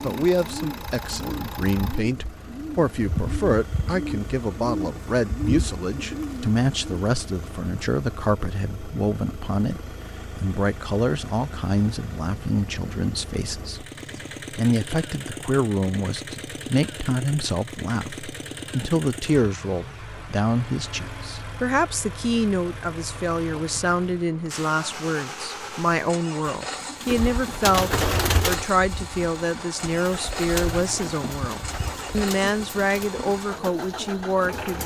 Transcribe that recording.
but we have some excellent green paint, or if you prefer it, I can give a bottle of red mucilage. To match the rest of the furniture, the carpet had woven upon it, in bright colors, all kinds of laughing children's faces. And the effect of the queer room was to make Todd himself laugh, until the tears rolled down his cheeks. Perhaps the keynote of his failure was sounded in his last words, "my own world." He had never felt or tried to feel that this narrow sphere was his own world. And the man's ragged overcoat which he wore could